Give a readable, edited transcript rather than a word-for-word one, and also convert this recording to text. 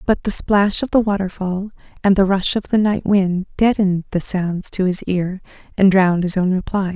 But the splash of the waterfall and the rush of the night wind deadened the sounds to his ear and drowned his own reply.